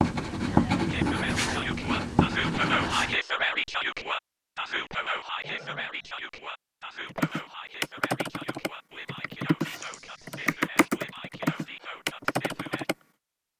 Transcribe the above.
(no speech)